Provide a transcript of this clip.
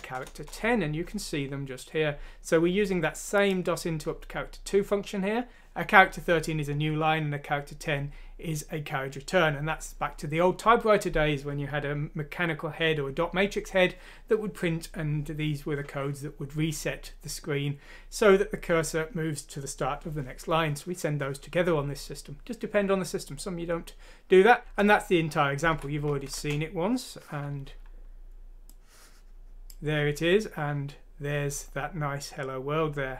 character 10, and you can see them just here. So we're using that same .interrupt character 2 function here. A character 13 is a new line and a character 10 is a carriage return, and that's back to the old typewriter days when you had a mechanical head or a dot matrix head that would print, and these were the codes that would reset the screen so that the cursor moves to the start of the next line. So we send those together on this system. Just depend on the system. Some you don't do that, and that's the entire example. You've already seen it once, and there it is, and there's that nice hello world there.